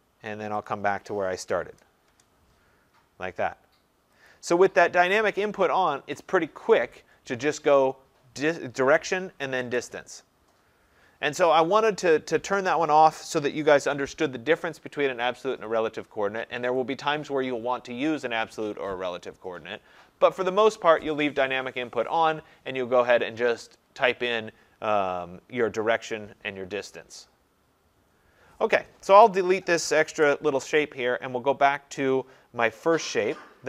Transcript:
and then I'll come back to where I started, like that. So with that dynamic input on, it's pretty quick to just go direction and then distance. And so I wanted to turn that one off so that you guys understood the difference between an absolute and a relative coordinate, and there will be times where you'll want to use an absolute or a relative coordinate. But for the most part, you'll leave dynamic input on, and you'll go ahead and just type in your direction and your distance. Okay, so I'll delete this extra little shape here, and we'll go back to my first shape.